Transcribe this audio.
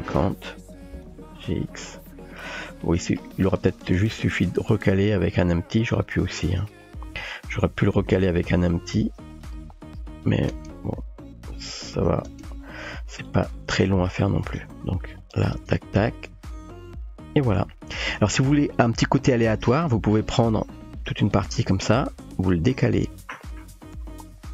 50 GX. Oui, il aurait peut-être juste suffi de recaler avec un empty, j'aurais pu aussi. Hein. J'aurais pu le recaler avec un empty, mais bon, ça va. C'est pas très long à faire non plus. Donc là, tac tac. Et voilà. Alors si vous voulez un petit côté aléatoire, vous pouvez prendre toute une partie comme ça, vous le décalez